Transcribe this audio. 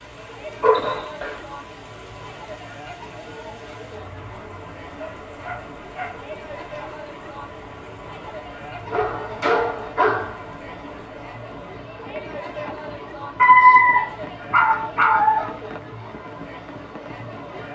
(no speech)